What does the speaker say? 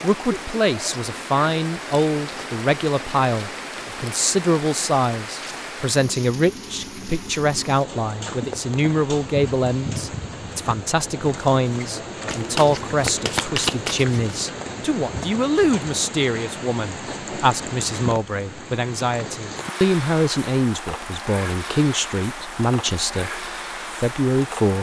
Rookwood Place was a fine, old, irregular pile of considerable size, presenting a rich, picturesque outline with its innumerable gable ends, its fantastical coigns, and tall crest of twisted chimneys. "To what do you allude, mysterious woman?" asked Mrs. Mowbray with anxiety. William Harrison Ainsworth was born in King Street, Manchester, February 4,